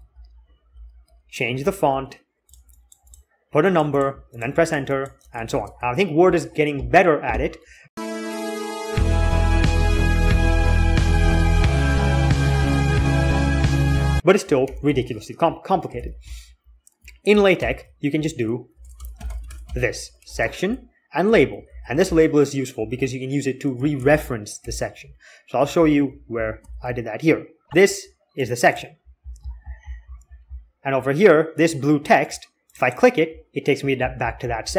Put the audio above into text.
change the font, put a number, and then press enter, and so on. I think Word is getting better at it. But it's still ridiculously complicated. In LaTeX, you can just do this, section and label. And this label is useful because you can use it to re-reference the section. So I'll show you where I did that here. This is the section. And over here, this blue text, if I click it, it takes me back to that section.